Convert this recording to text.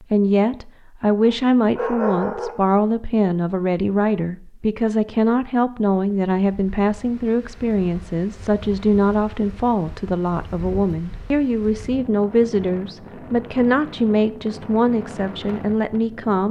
And yet I wish I might for once borrow the pen of a ready writer, because I cannot help knowing that I have been passing through experiences such as do not often fall to the lot of a woman. Here you receive no visitors, but cannot you make just one exception and let me come